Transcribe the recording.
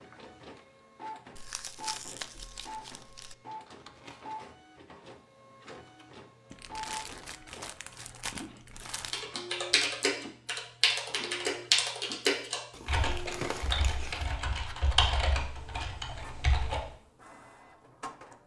(no speech)